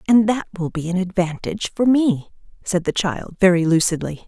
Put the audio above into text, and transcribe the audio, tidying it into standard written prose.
and that will be an advantage for me," said the child very lucidly.